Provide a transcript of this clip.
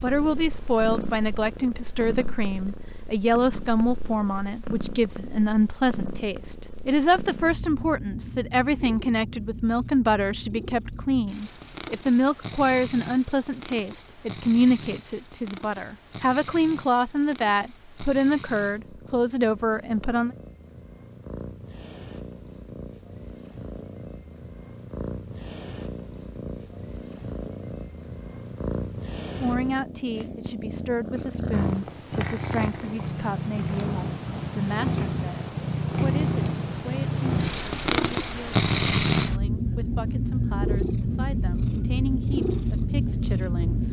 Butter will be spoiled by neglecting to stir the cream, a yellow scum will form on it, which gives it an unpleasant taste. It is of the first importance that everything connected with milk and butter should be kept clean. If the milk acquires an unpleasant taste, it communicates it to the butter. Have a clean cloth in the vat, put in the curd, close it over, and put on pouring out tea, it should be stirred with a spoon, that the strength of each cup may be alike. The master said, "What is it? Sway it with buckets and platters beside them, containing heaps of pigs' chitterlings."